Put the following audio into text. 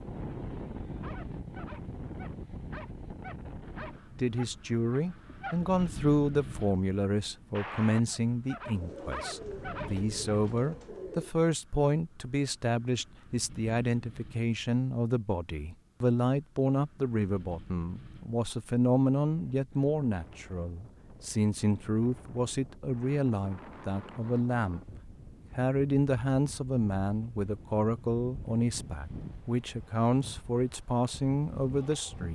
did his jury and gone through the formularies for commencing the inquest. These over, the first point to be established is the identification of the body. The light borne up the river bottom was a phenomenon yet more natural, since in truth was it a real light, that of a lamp, carried in the hands of a man with a coracle on his back, which accounts for its passing over the stream.